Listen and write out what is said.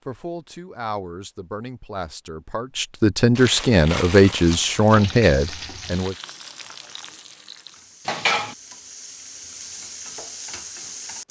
For full 2 hours the burning plaster parched the tender skin of H's shorn head, and was